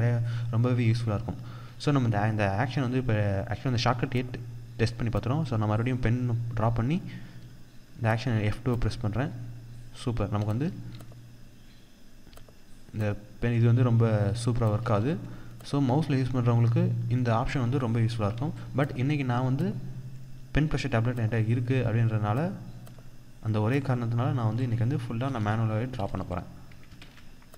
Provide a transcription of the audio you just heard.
ரொம்பவே யூஸ்ஃபுல்லாக இருக்கும். ஸோ நம்ம இந்த ஆக்ஷன் வந்து இப்போ ஆக்சுவலாக அந்த ஷார்ட்கட் டெஸ்ட் பண்ணி பார்த்துறோம். ஸோ நான் மறுபடியும் பென் ட்ரா பண்ணி இந்த ஆக்ஷன் F2 ப்ரெஸ் பண்ணுறேன். சூப்பர், நமக்கு வந்து இந்த பென் இது வந்து ரொம்ப சூப்பராக ஒர்க் ஆகுது. ஸோ மவுஸில் யூஸ் பண்ணுறவங்களுக்கு இந்த ஆப்ஷன் வந்து ரொம்ப யூஸ்ஃபுல்லாக இருக்கும். பட் இன்றைக்கி நான் வந்து பென் ப்ரெஷர் டேப்லெட் என்கிட்ட இருக்குது அப்படின்றதுனால அந்த ஒரே காரணத்தினால நான் வந்து இன்றைக்கி வந்து ஃபுல்லாக நான் மேனுவலாகவே ட்ரா பண்ண போகிறேன்.